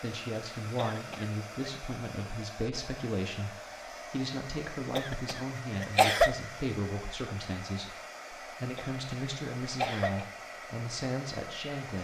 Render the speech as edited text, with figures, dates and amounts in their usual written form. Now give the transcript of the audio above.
Then she asks him why, and with disappointment of his base speculation, he does not take her life with his own hand under present favorable circumstances. Then it comes to Mr. and Mrs. Rennell on the sands at Shanklin,